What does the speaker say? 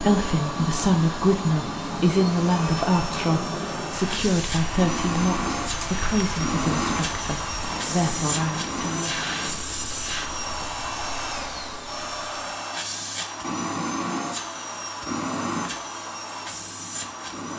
Elphin, the son of Gwyddno, is in the land of Arthro, secured by 13 locks, the crazy of the Spectre. Therefore I am too late.